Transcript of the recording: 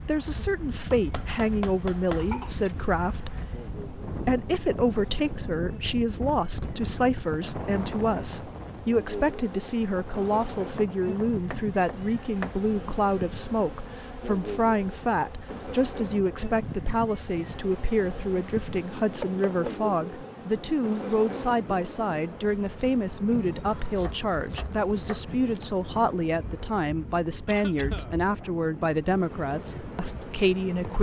"There's a certain fate hanging over Milly," said Kraft, "and if it overtakes her she is lost to ciphers and to us." You expected to see her colossal figure loom through that reeking blue cloud of smoke from frying fat, just as you expect the Palisades to appear through a drifting Hudson River fog. The two rode side by side during the famous mooted uphill charge that was disputed so hotly at the time by the Spaniards and afterward by the Democrats. "Asked Katy in a queer